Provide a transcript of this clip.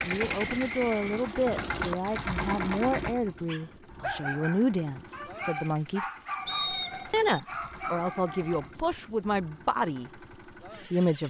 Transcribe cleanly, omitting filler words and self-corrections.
You will open the door a little bit so that I can have more air to breathe. I'll show you a new dance, said the monkey. Anna, or else I'll give you a push with my body. The image of